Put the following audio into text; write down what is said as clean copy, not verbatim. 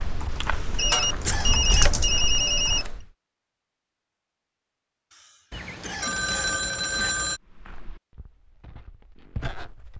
(no speech)